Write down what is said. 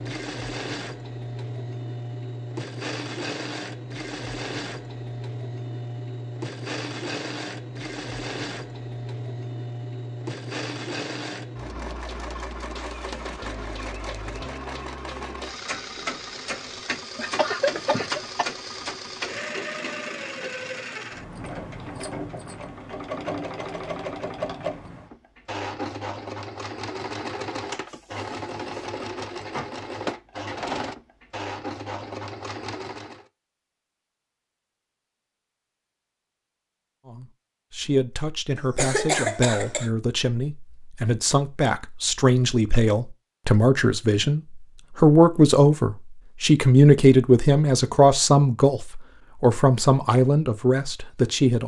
She had touched in her passage a bell near the chimney, and had sunk back, strangely pale. To Marcher's vision, her work was over. She communicated with him as across some gulf, or from some island of rest that she had